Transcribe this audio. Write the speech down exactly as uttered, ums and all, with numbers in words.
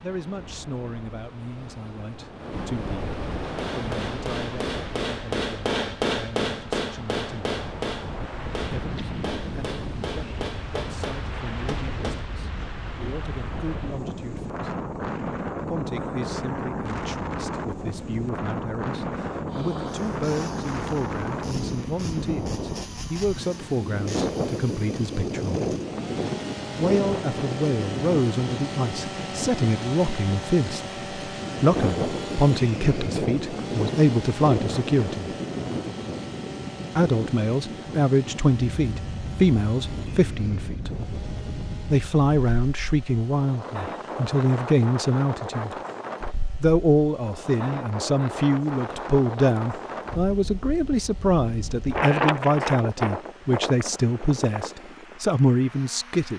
There is much snoring about me as I write to people. We ought to get good longitude fix. Pontic is simply entranced with this view of Mount Erebus, and with the two birds in the foreground and some volunteers, he works up foregrounds to complete his picture. Whale after whale rose under the ice, setting it rocking fiercely. Locker, Ponting kept his feet and was able to fly to security. Adult males average twenty feet, females fifteen feet. They fly round shrieking wildly until they have gained some altitude. Though all are thin and some few looked pulled down, I was agreeably surprised at the evident vitality which they still possessed. Some were even skittish.